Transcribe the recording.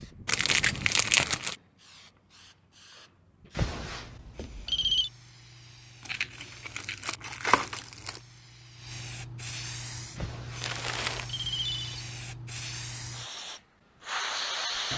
(no speech)